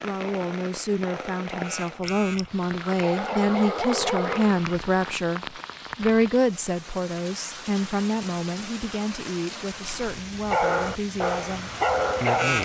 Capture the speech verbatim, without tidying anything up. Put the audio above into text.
Raoul no sooner found himself alone with Montalais than he kissed her hand with rapture. "Very good," said Porthos, and from that moment he began to eat with a certain well bred enthusiasm. "Let me!"